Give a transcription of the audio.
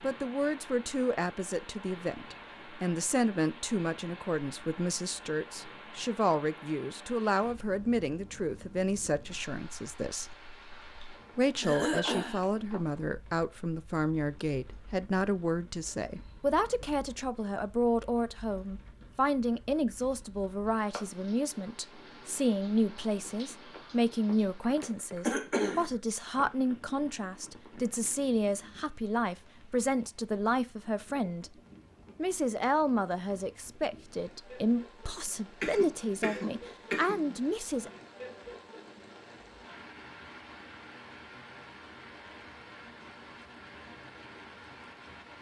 but the words were too apposite to the event, and the sentiment too much in accordance with Mrs. Sturt's chivalric views to allow of her admitting the truth of any such assurance as this. Rachel, as she followed her mother out from the farmyard gate, had not a word to say. Without a care to trouble her abroad or at home, finding inexhaustible varieties of amusement, seeing new places, making new acquaintances, what a disheartening contrast did Cecilia's happy life present to the life of her friend. Mrs. Ellmother has expected impossibilities of me, and Mrs.